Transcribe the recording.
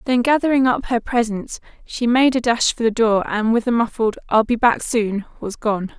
Then gathering up her presents, she made a dash for the door and with a muffled "I'll be back soon" was gone.